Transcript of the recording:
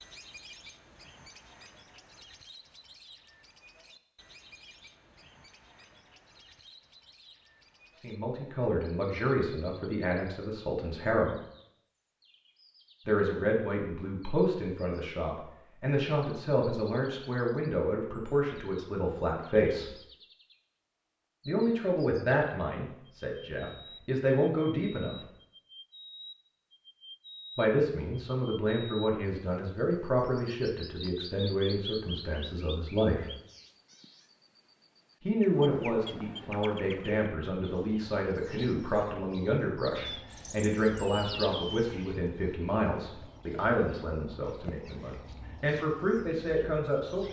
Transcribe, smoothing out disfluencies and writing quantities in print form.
Seem multicolored and luxurious enough for the annex of the Sultan's harem. There is a red, white, and blue post in front of the shop, and the shop itself has a large square window out of proportion to its little flat face. "The only trouble with that mine," said Jeff, "is they won't go deep enough." By this means, some of the blame for what he has done is very properly shifted to the extenuating circumstances of his life. He knew what it was to eat flour-baked dampers under the lee side of a canoe propped among the underbrush, and to drink the last drop of whiskey within 50 miles. The islands lend themselves to making money. And for fruit, they say it comes up so